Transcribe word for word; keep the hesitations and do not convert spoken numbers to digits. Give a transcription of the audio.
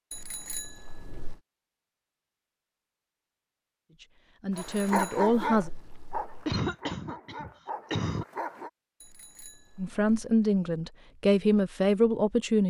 and determined at all hazards in France and England gave him a favourable opportunity